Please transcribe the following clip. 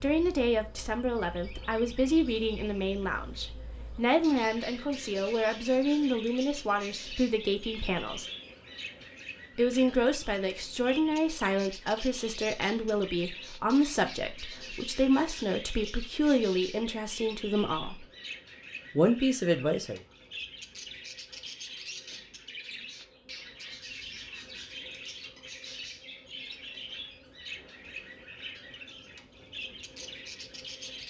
During the day of December 11th, I was busy reading in the main lounge. Ned Land and Conseil were observing the luminous waters through the gaping panels. I was engrossed by the extraordinary silence of his sister and Willoughby on the subject, which they must know to be peculiarly interesting to them all. One piece of advice, Harry.